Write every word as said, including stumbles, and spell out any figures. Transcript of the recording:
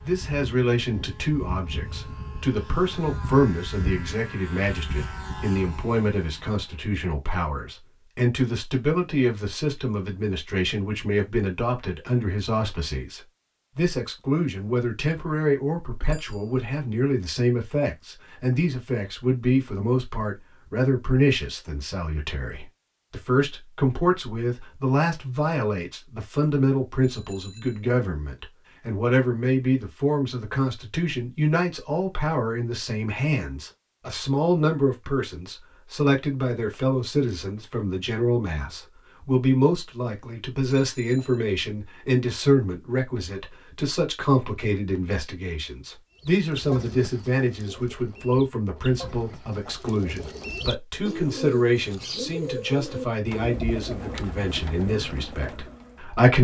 This has relation to two objects: to the personal firmness of the executive magistrate in the employment of his constitutional powers, and to the stability of the system of administration which may have been adopted under his auspices. This exclusion, whether temporary or perpetual, would have nearly the same effects, and these effects would be, for the most part, rather pernicious than salutary. The first comports with, the last violates the fundamental principles of good government, and whatever may be the forms of the Constitution, unites all power in the same hands. A small number of persons, selected by their fellow citizens from the general mass, will be most likely to possess the information and discernment requisite to such complicated investigations. These are some of the disadvantages which would flow from the principle of exclusion. But two considerations seem to justify the ideas of the Convention in this respect. I can